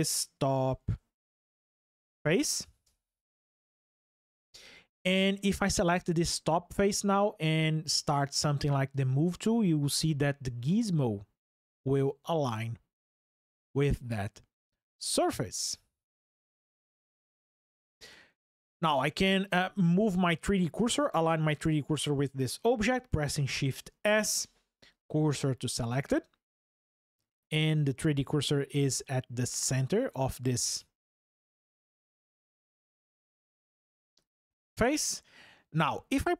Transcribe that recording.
stop face. And if I select this stop face now and start something like the move tool, you will see that the gizmo will align with that surface. Now I can move my 3D cursor, align my 3D cursor with this object, pressing Shift S, cursor to selected. And the 3D cursor is at the center of this face. Now, if I